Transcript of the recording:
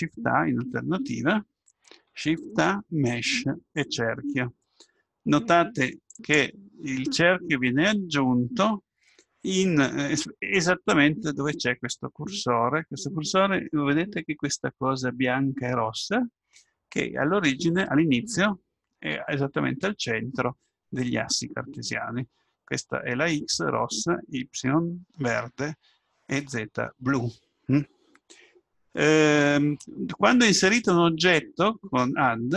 Shift A in alternativa, Shift A, Mesh e cerchio. Notate che il cerchio viene aggiunto esattamente dove c'è questo cursore. Questo cursore, vedete che questa cosa bianca e rossa, che all'origine, all'inizio, è esattamente al centro degli assi cartesiani. Questa è la X rossa, Y verde e Z blu. Quando inserite un oggetto con add,